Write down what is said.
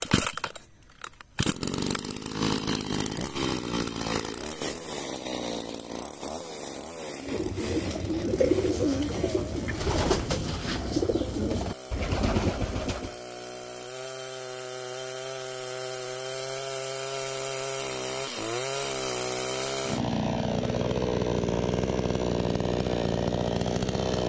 (no speech)